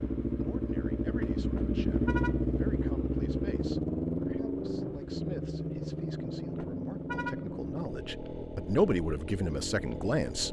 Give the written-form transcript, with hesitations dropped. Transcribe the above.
An ordinary, everyday swordsmanship, a very commonplace base. Perhaps, like Smith's, his face concealed a remarkable technical knowledge, but nobody would have given him a second glance.